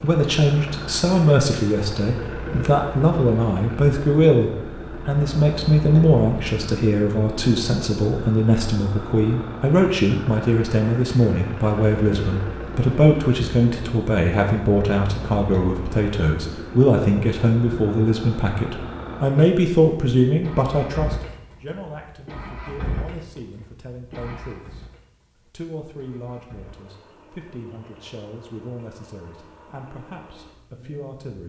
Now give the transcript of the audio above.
The weather changed so unmercifully yesterday that Lovell and I both grew ill, and this makes me the more anxious to hear of our too sensible and inestimable Queen. I wrote you, my dearest Emma, this morning by way of Lisbon, but a boat which is going to Torbay, having brought out a cargo of potatoes, will, I think, get home before the Lisbon packet. I may be thought presuming, but I trust General Acton will forgive honest seamen for telling plain truths. 2 or 3 large mortars, 1,500 shells with all necessaries, and perhaps a few artillery.